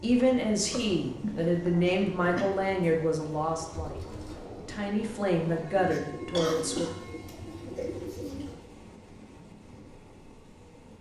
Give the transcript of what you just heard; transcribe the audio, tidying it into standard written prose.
Even as he that had been named Michael Lanyard was a lost light, a tiny flame that guttered toward its